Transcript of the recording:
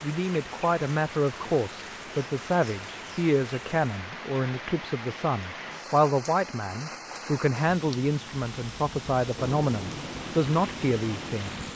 We deem it quite a matter of course that the savage hears a cannon or an eclipse of the sun, while the white man, who can handle the instrument and prophesy the phenomenon, does not hear these things.